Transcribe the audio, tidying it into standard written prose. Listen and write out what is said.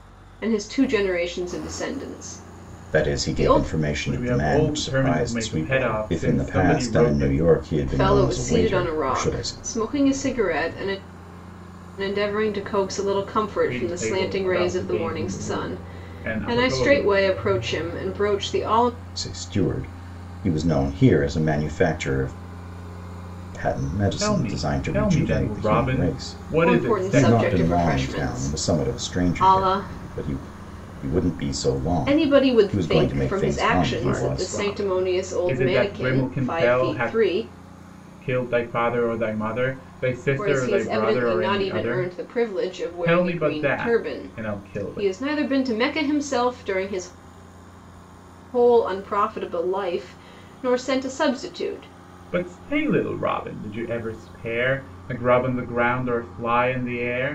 and his 2 generations of descendants. That is, he gave information to the man who surprised Sweetwater. If in the past, down in New York, he had been known as a waiter, on a rock, smoking a cigarette and endeavoring to coax a little comfort from the slanting rays of the morning sun. And I straightway approach him and broach the Say steward. He was known here as a manufacturer of patent medicine designed to rejuvenate the human race. What is it? He had not been long in town and was somewhat of a stranger here, but he wouldn't be so long. Anybody would think from his actions that the sanctimonious old mannequin, 5'3", killed thy father or thy mother, thy sister or thy brother or any other. Not even earned the privilege of wearing a green turban. And I'll kill he has neither been to Mecca himself during his whole unprofitable life, nor sent a substitute. But say, little Robin, did you ever spare a grub on the ground or a fly in the air?